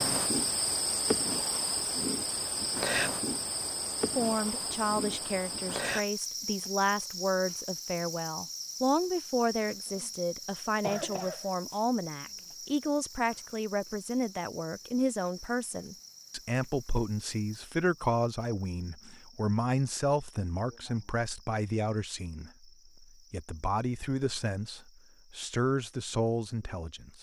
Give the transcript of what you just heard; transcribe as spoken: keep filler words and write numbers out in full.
Formed, childish characters traced these last words of farewell. Long before there existed a financial reform almanac, Eagles practically represented that work in his own person. Ample potencies, fitter cause, I ween, were mine self than marks impressed by the outer scene. Yet the body through the sense stirs the soul's intelligence.